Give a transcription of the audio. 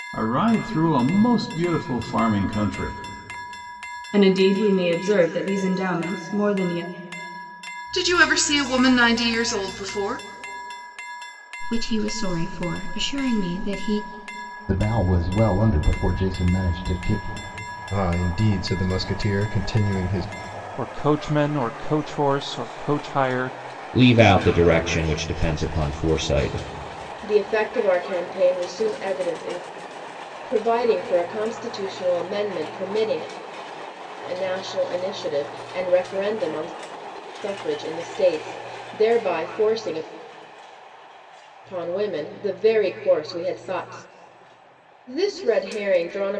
a ride through a most beautiful farming country. And indeed we may observe that these endowments, more than yet... Did you ever see a woman 90 years old before? Which he was sorry for, assuring me that he... The bow was well under before Jason managed to kick. Ah, indeed, said the musketeer, continuing his... Or coachman, or coach horse, or coach hire. Leave out the direction which depends upon foresight. The effect of our campaign was soon evident in providing for a constitutional amendment permitting a national initiative and referendum on suffrage in the states, thereby forcing upon women the very course we had sought. This red herring drawn